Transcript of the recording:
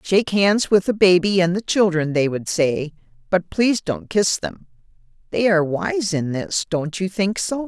"Shake hands with the baby and the children," they would say, "but please don't kiss them." They are wise in this, don't you think so?